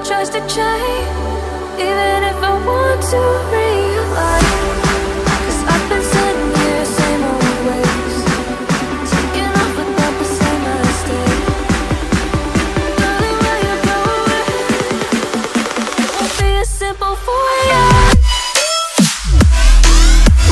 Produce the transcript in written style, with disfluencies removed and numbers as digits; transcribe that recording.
tries to change, even if I want to realize. 'Cause I've been sitting here, same old ways, taking off without the same mistake. Darling, will you go away? It won't be as simple for you.